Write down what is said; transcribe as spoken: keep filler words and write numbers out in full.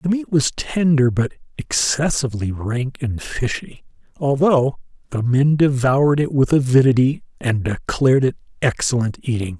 The meat was tender but excessively rank and fishy, although the men devoured it with avidity and declared it excellent eating.